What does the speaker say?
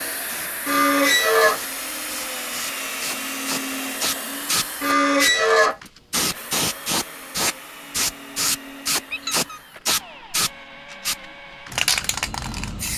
(no speech)